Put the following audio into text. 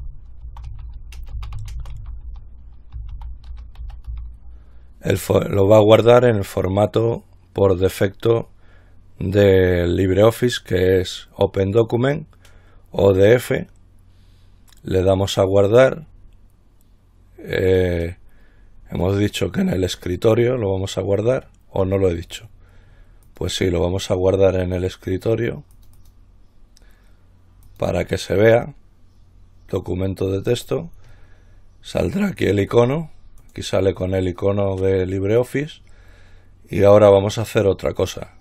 Lo va a guardar en el formato por defecto del LibreOffice, que es Open Document ODF. Le damos a guardar. Hemos dicho que en el escritorio lo vamos a guardar, o no lo he dicho. Pues sí, lo vamos a guardar en el escritorio para que se vea. Documento de texto. Saldrá aquí el icono. Aquí sale con el icono de LibreOffice. Y ahora vamos a hacer otra cosa.